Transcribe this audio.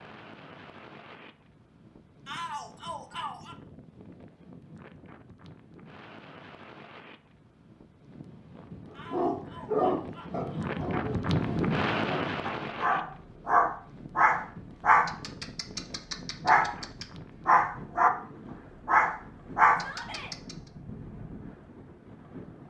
Ow! Ow! Ow!